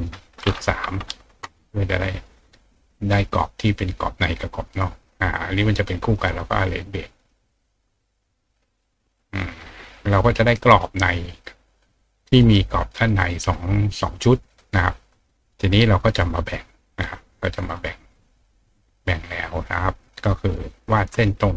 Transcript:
3เพื่อจะได้กรอบที่เป็นกรอบในกับกรอบนอกอันนี้มันจะเป็นคู่กันเราก็อาเลนเบรกเราก็จะได้กรอบในที่มีกรอบด้านใน2ชุดนะครับทีนี้เราก็จะมาแบ่งนะครับก็จะมาแบ่งแล้วนะครับก็คือวาดเส้นตรง